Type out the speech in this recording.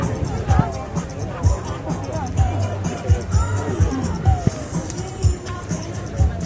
(no speech)